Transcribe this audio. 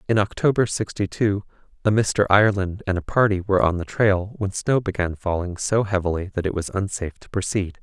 In October 1962, a Mr. Ireland and a party were on the trail when snow began falling so heavily that it was unsafe to proceed.